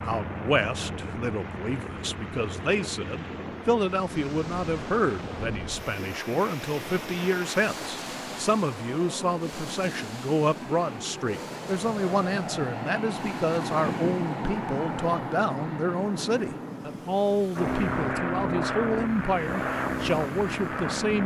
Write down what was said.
out west, they don't believe this because they said Philadelphia would not have heard of any Spanish War until 50 years hence. Some of you saw the procession go up Broad Street. There's only one answer, and that is because our own people talked down their own city. And all the people throughout his whole empire shall worship the same